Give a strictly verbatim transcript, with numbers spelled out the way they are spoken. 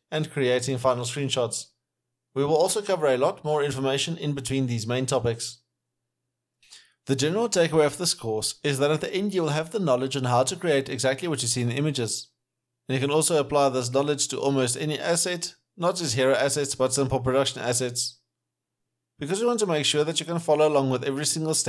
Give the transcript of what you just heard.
and creating final screenshots. We will also cover a lot more information in between these main topics. The general takeaway of this course is that at the end you will have the knowledge on how to create exactly what you see in the images. And you can also apply this knowledge to almost any asset, not just hero assets but simple production assets. Because we want to make sure that you can follow along with every single step